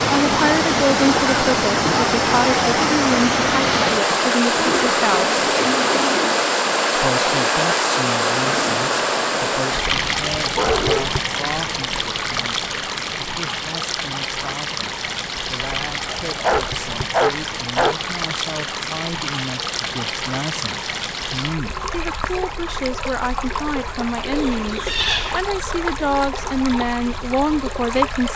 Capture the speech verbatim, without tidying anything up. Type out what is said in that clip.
I had hired a building for the purpose, with a cottage with three rooms attached to it, giving a spacious house. Postcode Taxi license sa pagpapad sa traffic police. It has been traffic traffic accentuate northwest outside in a pleasant mood. See the cool bushes where I can hide from my enemies, and I see the dogs and the men long before they can